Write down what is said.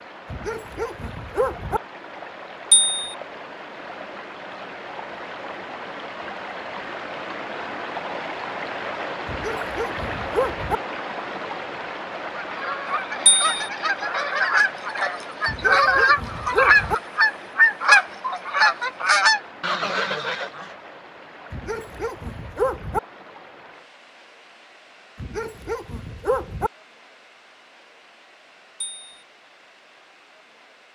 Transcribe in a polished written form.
(no speech)